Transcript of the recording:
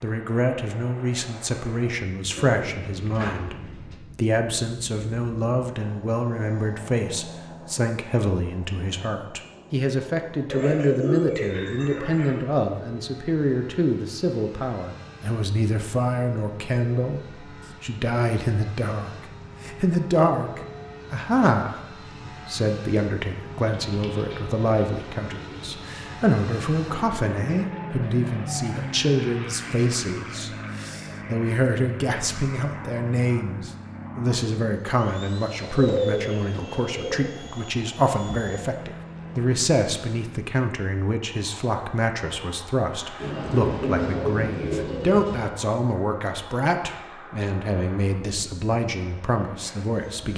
The regret of no recent separation was fresh in his mind. The absence of no loved and well-remembered face sank heavily into his heart. He has affected to render the military independent of and superior to the civil power. There was neither fire nor candle. She died in the dark. In the dark! Aha! Said the undertaker, glancing over it with a lively countenance. An order for a coffin, eh? Couldn't even see her children's faces, though we heard her gasping out their names. This is a very common and much approved matrimonial course of treatment, which is often very effective. The recess beneath the counter in which his flock mattress was thrust looked like a grave. Don't, that's all, my work-ass brat. And having made this obliging promise, the voice began.